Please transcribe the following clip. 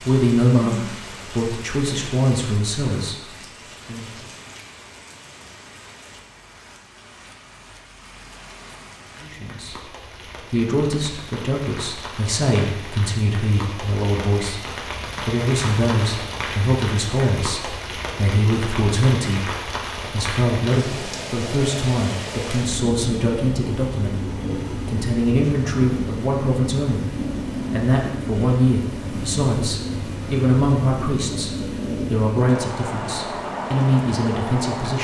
Worthy Nomar bought the choicest wines from the cellars. The adroitest but judgeless, they say, continued he in a lowered voice, but in recent days, the help of his Holiness, may he live through eternity, has found note for the first time the Prince saw so gigantic a document, containing an inventory of one province only, and that for 1 year. Besides, even among high priests, there are grades of difference. Enemy is in a defensive position.